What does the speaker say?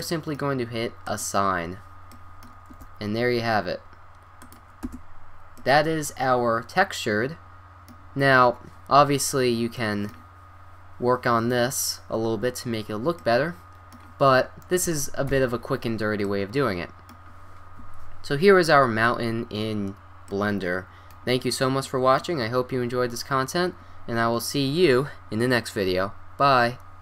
simply going to hit assign. And there you have it. That is our textured. Now, obviously you can work on this a little bit to make it look better, but this is a bit of a quick and dirty way of doing it. So here is our mountain in Blender. Thank you so much for watching. I hope you enjoyed this content, and I will see you in the next video. Bye!